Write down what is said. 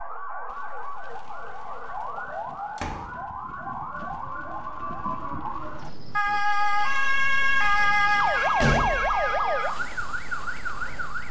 (no speech)